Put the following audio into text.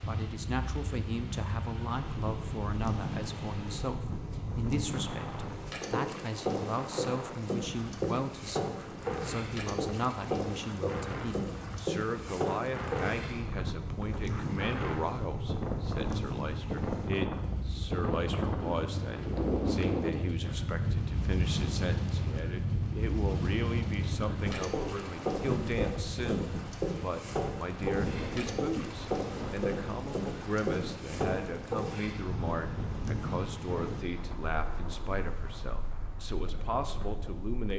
but it is natural for him to have a like love for another as for himself, in this respect, that as he loves self in wishing well to self, so he loves another in wishing well to him. "Sir Goliath Magny has appointed Commander Riles," said Sir Leicester. Sir Leicester paused, then, seeing that he was expected to finish his sentence, he added, "It will really be something of a relief. He'll dance soon. But, my dear, his boots!" And the comical grimace that had accompanied the remark had caused Dorothy to laugh in spite of herself, so it was possible to illuminate